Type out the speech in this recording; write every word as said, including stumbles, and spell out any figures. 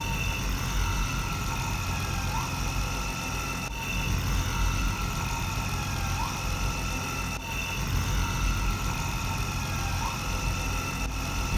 (no speech)